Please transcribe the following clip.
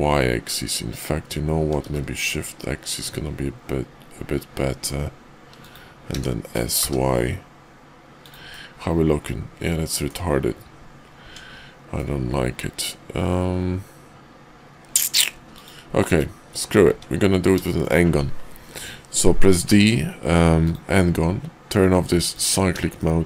y-axis. In fact, you know what? Maybe shift x is gonna be a bit better, and then sy. How are we looking? Yeah, that's retarded. I don't like it. Okay, screw it. We're gonna do it with an N-gun. So press D, N-gun. Turn off this cyclic mode.